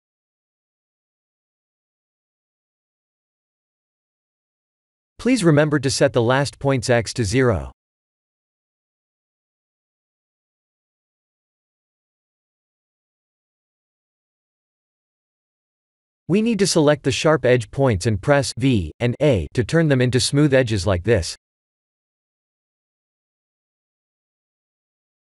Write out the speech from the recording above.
Please remember to set the last point's x to 0. We need to select the sharp edge points and press V and A to turn them into smooth edges like this.